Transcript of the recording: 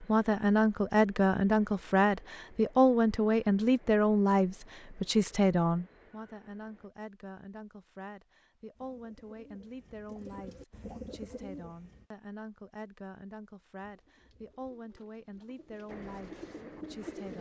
Mother and Uncle Edgar and Uncle Fred, they all went away and lived their own lives, but she stayed on. Mother and Uncle Edgar and Uncle Fred, they all went away and lived their own lives, but she stayed on. Mother and Uncle Edgar and Uncle Fred, they all went away and lived their own lives, but she stayed on.